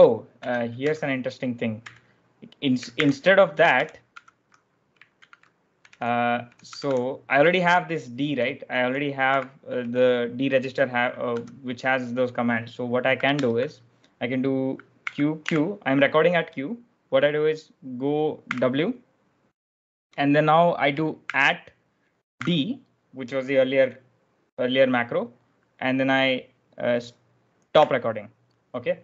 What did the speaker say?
Oh, here's an interesting thing. Instead of that, so I already have this D, right? I already have the D register which has those commands. So what I can do is I can do Q. I'm recording at Q. What I do is go W, and then now I do at D, which was the earlier macro, and then I stop recording. OK,